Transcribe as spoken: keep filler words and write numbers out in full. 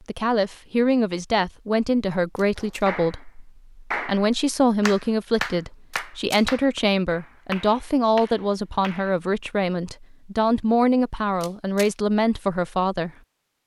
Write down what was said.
The Caliph, hearing of his death, went in to her greatly troubled. And when she saw him looking afflicted, she entered her chamber, and doffing all that was upon her of rich raiment, donned mourning apparel, and raised lament for her father.